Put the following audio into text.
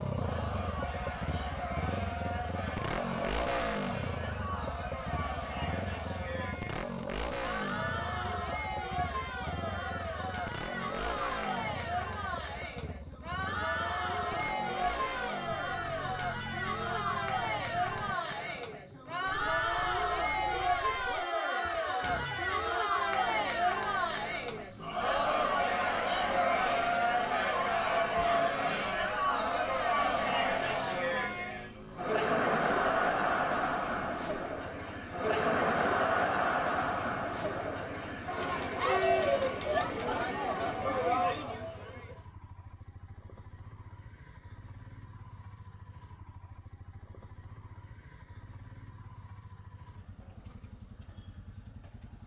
(no speech)